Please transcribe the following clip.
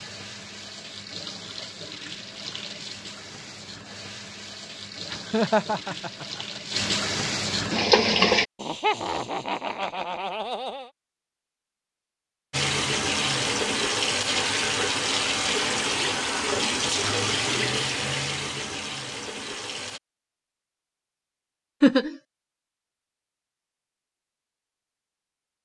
(no speech)